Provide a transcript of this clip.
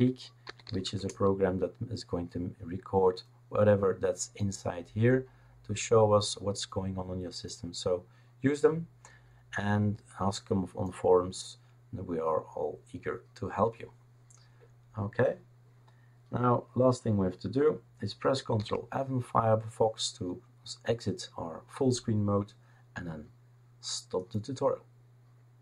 which is a program that is going to record whatever that's inside here to show us what's going on your system. So use them and ask them on forums. We are all eager to help you. Okay, now last thing we have to do is press Ctrl F in Firefox to exit our full screen mode and then stop the tutorial.